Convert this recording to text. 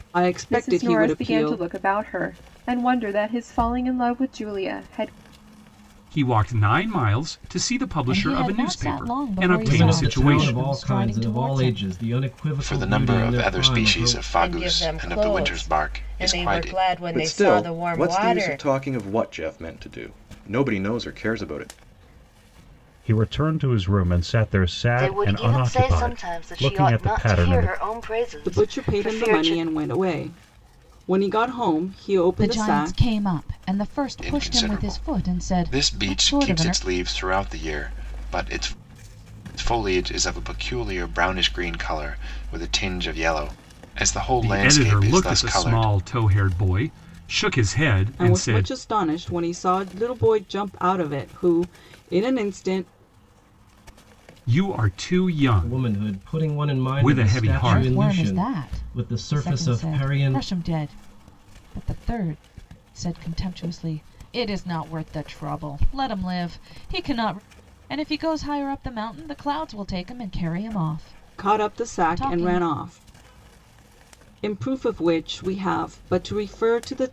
I expected he would appeal. Mrs. Norris began to look about her, and wonder that his falling in love with Julia had... He walked 9 miles to see the publisher of a newspaper and obtain a situation. Of all kinds and of all ages, the unequivocal for the number of other species of fagus and of the winter's bark is quite... But still, what's the use of talking of what Jeff meant to do? Nobody knows or cares about it. He returned to his room and sat there sad and unoccupied, looking at the pattern in the... The butcher paid him the money and went away. When he got home, he opened the sack. The giant came up, and the first pushed him with his foot and said, "This beech keeps its leaves throughout the year, but its foliage is of a peculiar brownish-green color with a tinge of yellow. As the whole landscape is thus colored." The editor looked at the small, tow-haired boy, shook his head, and was much astonished when he saw a little boy jump out of it, who, in an instant... "You are too young." Womanhood, putting one in mind with a heavy heart. What worm is that? With the surface of Parian. "Crush him dead." But the third said contemptuously, "It is not worth the trouble. Let him live. He cannot, and if he goes higher up the mountain, the clouds will take him and carry him off." Caught up the sack and ran off. In proof of which we have but to refer to the